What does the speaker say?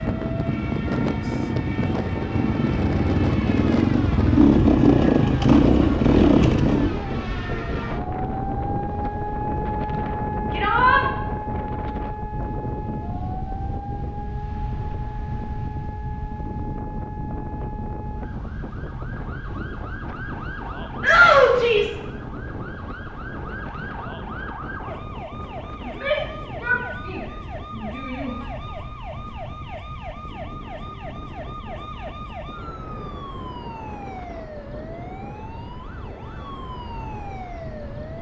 (no speech)